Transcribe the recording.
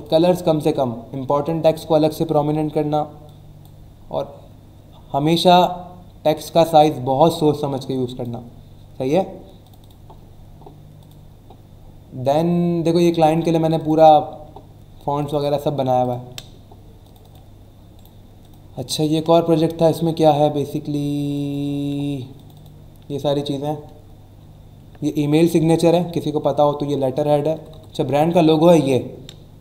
Colours कम से कम, important text को अलग से प्रोमिनेंट करना, और हमेशा टेक्स्ट का साइज़ बहुत सोच समझ के यूज़ करना, सही है। देन देखो ये क्लाइंट के लिए मैंने पूरा फॉन्ट्स वगैरह सब बनाया हुआ है। अच्छा ये एक और प्रोजेक्ट था, इसमें क्या है बेसिकली ये सारी चीज़ें, ये ईमेल सिग्नेचर है, किसी को पता हो तो ये लेटर हेड है। अच्छा ब्रांड का लोगो है,